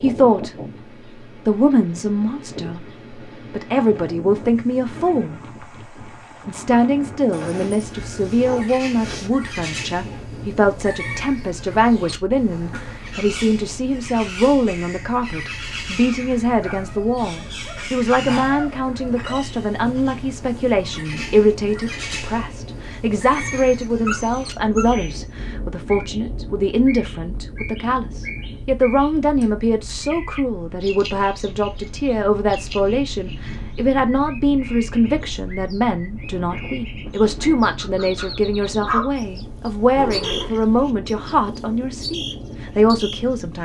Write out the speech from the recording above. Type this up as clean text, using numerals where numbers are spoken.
He thought, the woman's a monster, but everybody will think me a fool. And standing still in the midst of severe walnut wood furniture, he felt such a tempest of anguish within him that he seemed to see himself rolling on the carpet, beating his head against the wall. He was like a man counting the cost of an unlucky speculation, irritated, depressed, exasperated with himself and with others, with the fortunate, with the indifferent, with the callous. Yet the wrong done him appeared so cruel that he would perhaps have dropped a tear over that spoliation if it had not been for his conviction that men do not weep. It was too much in the nature of giving yourself away, of wearing for a moment your heart on your sleeve. They also kill sometimes.